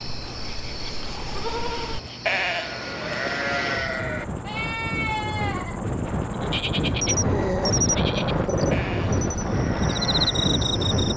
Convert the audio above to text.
(no speech)